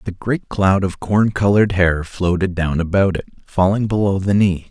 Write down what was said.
The great cloud of corn-colored hair floated down about it, falling below the knee.